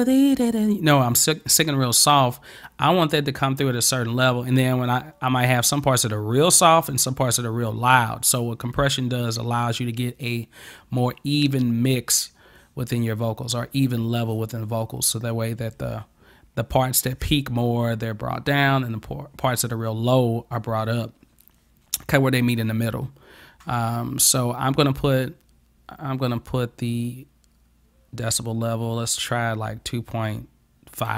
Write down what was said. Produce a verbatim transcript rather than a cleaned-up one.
No, I'm singing real soft. I want that to come through at a certain level. And then when I, I might have some parts that are real soft and some parts that are real loud. So what compression does allows you to get a more even mix within your vocals, or even level within the vocals. So that way that the, the parts that peak more, they're brought down, and the parts that are real low are brought up. Okay, where they meet in the middle. Um, so I'm going to put, I'm going to put the decibel level. Let's try like two point five.